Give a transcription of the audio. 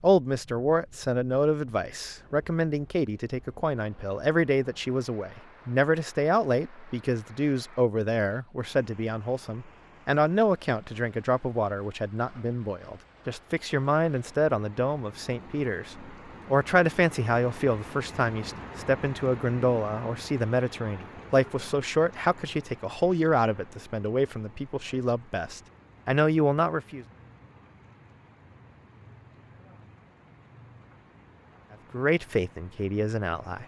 Old Mr. Worrett sent a note of advice, recommending Katie to take a quinine pill every day that she was away, never to stay out late, because the dews over there were said to be unwholesome, and on no account to drink a drop of water which had not been boiled. Just fix your mind instead on the dome of St. Peter's, or try to fancy how you'll feel the first time you step into a gondola or see the Mediterranean. Life was so short, how could she take a whole year out of it to spend away from the people she loved best? I know you will not refuse. I have great faith in Katie as an ally.